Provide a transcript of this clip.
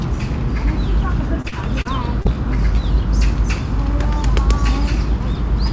(no speech)